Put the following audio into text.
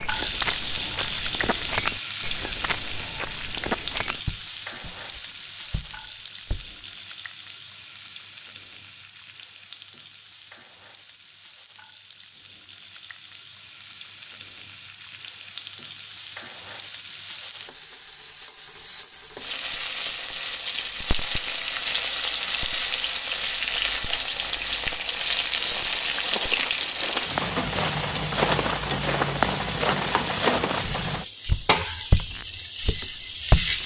(no speech)